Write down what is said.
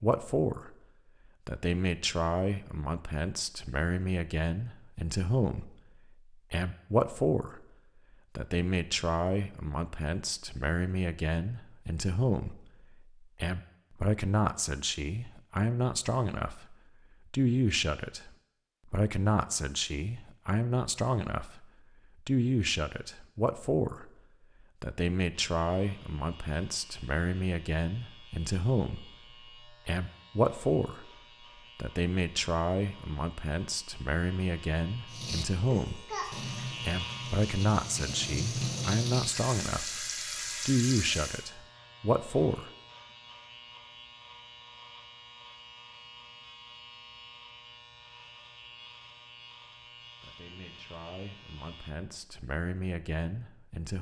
What for? That they may try a month hence to marry me again, and to whom? And what for? That they may try a month hence to marry me again, and to whom? And but I cannot, said she, I am not strong enough. Do you shut it. But I cannot, said she, I am not strong enough. Do you shut it. What for? That they may try a month hence to marry me again, and to whom? And what for? That they may try a month hence to marry me again, and to whom? And but I cannot, said she, I am not strong enough. Do you shut it. What for? That they may try a month hence to marry me again, and to